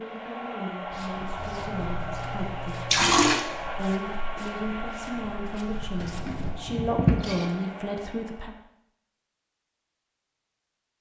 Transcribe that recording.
Companion and condoled helplessly. Then, leaving Foxy Mouse on the chair, she locked the door and fled through the